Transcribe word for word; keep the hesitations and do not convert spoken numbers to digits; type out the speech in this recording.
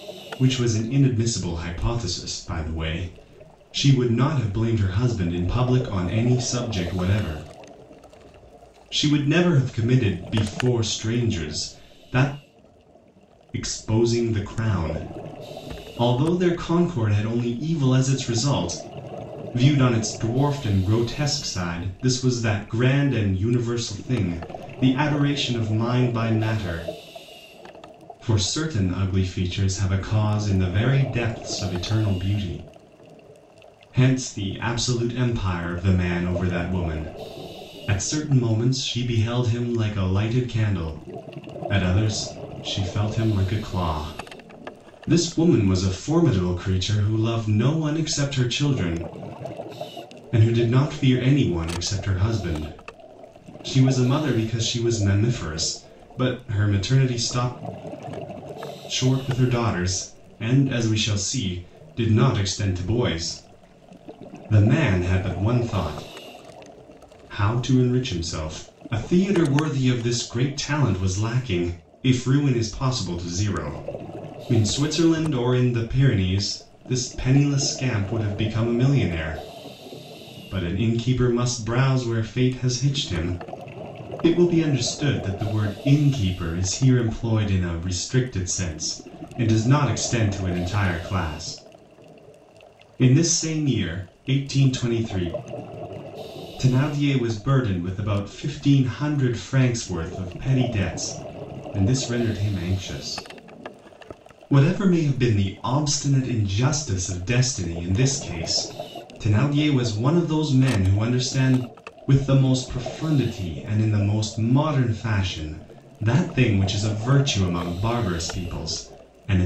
which was an inadmissible hypothesis, by the way. She would not have blamed her husband in public on any subject whatever. She would never have committed before strangers that exposing the crown. Although their concord had only evil as its result, viewed on its dwarfed and grotesque side, this was that grand and universal thing, the adoration of mind by matter. For certain ugly features have a cause in the very depths of eternal beauty. Hence the absolute empire of the man over that woman. At certain moments she beheld him like a lighted candle. At others, she felt him like a claw. This woman was a formidable creature who loved no one except her children, and who did not fear anyone except her husband. She was a mother because she was mammiferous, but her maternity stopped short with her daughters, and, as we shall see, did not extend to boys. The man had but one thought: how to enrich himself. A theater worthy of this great talent was lacking, if ruin is possible to zero. In Switzerland or in the Pyrenees, this penniless scamp would have become a millionaire. But an innkeeper must browse where fate has hitched him. It will be understood that the word innkeeper is here employed in a restricted sense, and does not extend to an entire class. In this same year, eighteen twenty-three, Thénardier was burdened with about fifteen hundred francs worth of petty debts, and this rendered him anxious. Whatever may have been the obstinate injustice of destiny in this case, Thénardier was one of those men who understand with the most profundity and in the most modern fashion that thing which is a virtue among barbarous peoples,